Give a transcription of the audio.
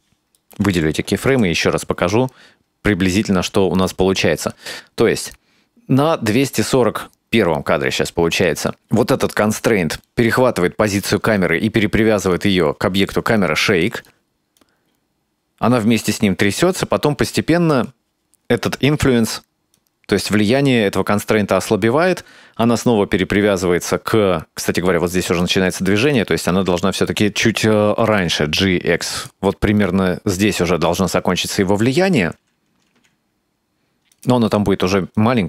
Выделю эти кейфреймы, еще раз покажу приблизительно, что у нас получается. То есть на 241 кадре сейчас получается вот этот constraint перехватывает позицию камеры и перепривязывает ее к объекту камера shake. Она вместе с ним трясется, потом постепенно этот influence, то есть влияние этого constraint ослабевает, она снова перепривязывается к, кстати говоря, вот здесь уже начинается движение, то есть она должна все-таки чуть раньше, GX, вот примерно здесь уже должно закончиться его влияние, но оно там будет уже маленькое.